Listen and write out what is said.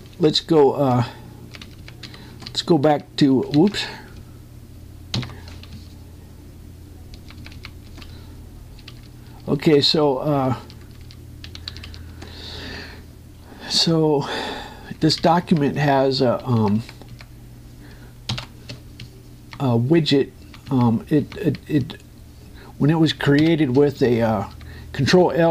let's go back to, whoops. Okay, so this document has a widget. When it was created with a Control L